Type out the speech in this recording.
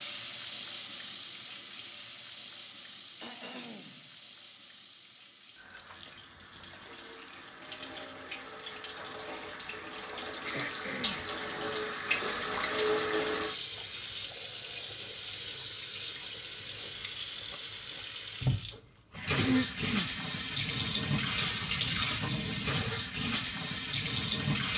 (no speech)